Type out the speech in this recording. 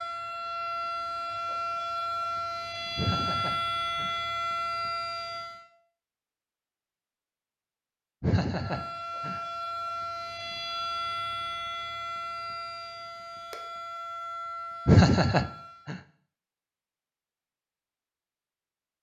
(no speech)